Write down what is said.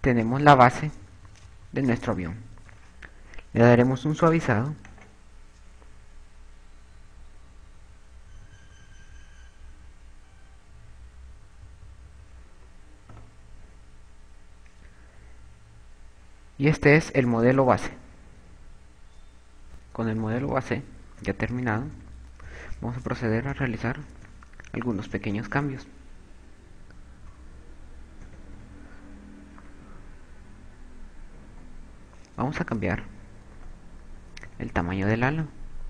tenemos la base de nuestro avión. Le daremos un suavizado. Y este es el modelo base. Con el modelo base ya terminado, vamos a proceder a realizar algunos pequeños cambios. Vamos a cambiar el tamaño del ala.